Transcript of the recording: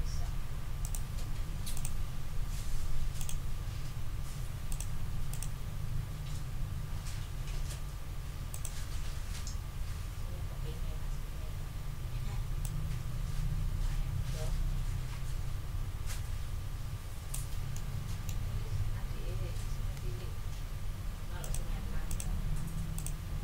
(no speech)